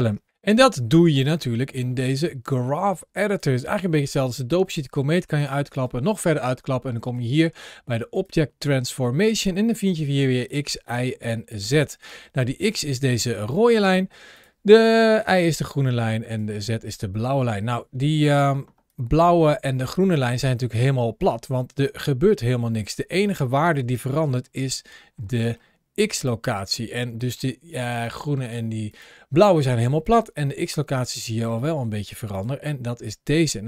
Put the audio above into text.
En dat doe je natuurlijk in deze Graph Editor. Het is eigenlijk een beetje hetzelfde als de Dopesheet. De komeet kan je uitklappen, nog verder uitklappen. En dan kom je hier bij de Object Transformation. En dan vind je hier weer X, Y en Z. Nou, die X is deze rode lijn. De Y is de groene lijn en de Z is de blauwe lijn. Nou, die blauwe en de groene lijn zijn natuurlijk helemaal plat, want er gebeurt helemaal niks. De enige waarde die verandert is de X-locatie. En dus de groene en die blauwe zijn helemaal plat en de X-locatie zie je al wel een beetje veranderen en dat is deze.